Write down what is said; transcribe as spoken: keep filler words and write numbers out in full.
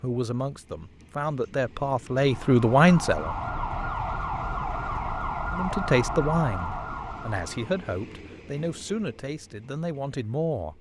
who was amongst them, found that their path lay through the wine cellar, and to taste the wine, and as he had hoped, they no sooner tasted than they wanted more.